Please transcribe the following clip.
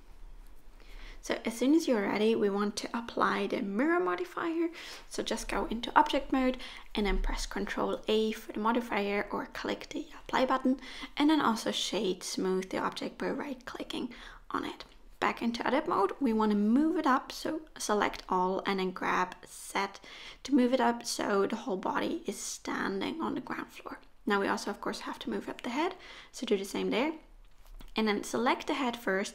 So as soon as you're ready, we want to apply the mirror modifier. So just go into object mode and then press Ctrl-A for the modifier or click the apply button, and then also shade smooth the object by right clicking on it. Back into edit mode, we want to move it up, so select all and then grab set to move it up so the whole body is standing on the ground floor. Now we also of course have to move up the head, so do the same there. And then select the head first